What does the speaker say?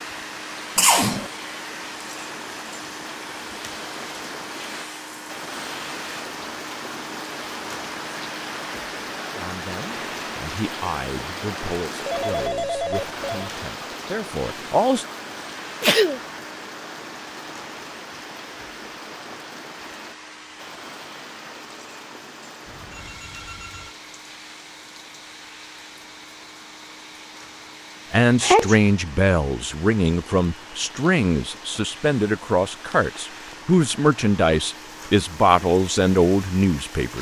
And he eyed the poet's clothes with contempt. Therefore, all... and strange bells ringing from strings suspended across carts, whose merchandise is bottles and old newspapers.